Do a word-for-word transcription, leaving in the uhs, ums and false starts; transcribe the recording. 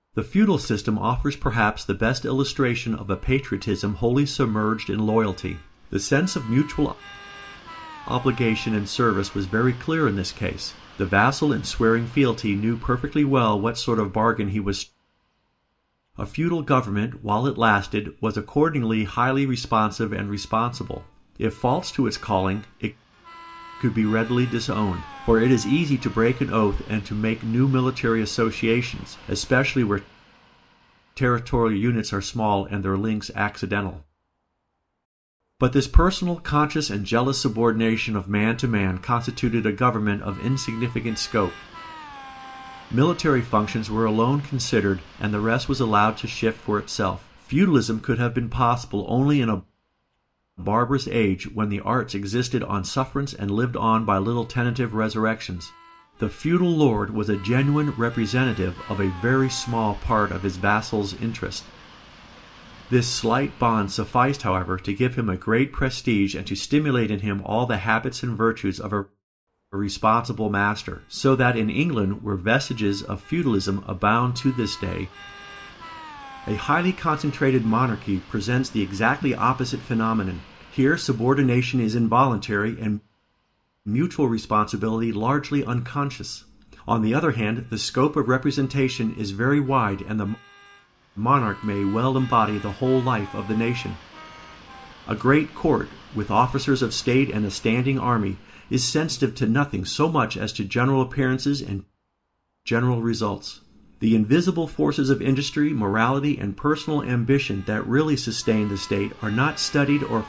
The feudal system offers perhaps the best illustration of a patriotism wholly submerged in loyalty. The sense of mutual obligation and service was very clear in this case. The vassal in swearing fealty knew perfectly well what sort of bargain he was. A feudal government, while it lasted, was accordingly highly responsive and responsible. If false to its calling, it could be readily disowned, for it is easy to break an oath and to make new military associations, especially where territorial units are small and their links accidental. But this personal, conscious, and jealous subordination of man to man constituted a government of insignificant scope. Military functions were alone considered, and the rest was allowed to shift for itself. Feudalism could have been possible only in a barbarous age when the arts existed on sufferance and lived on by little tentative resurrections. The feudal lord was a genuine representative of a very small part of his vassal's interest. This slight bond sufficed, however, to give him a great prestige and to stimulate in him all the habits and virtues of a responsible master, so that in England, where vestiges of feudalism abound to this day, a highly concentrated monarchy presents the exactly opposite phenomenon. Here subordination is involuntary and mutual responsibility largely unconscious. On the other hand, the scope of representation is very wide, and the monarch may well embody the whole life of the nation. A great court, with officers of state and a standing army, is sensitive to nothing so much as to general appearances and general results. The invisible forces of industry, morality, and personal ambition that really sustain the state are not studied or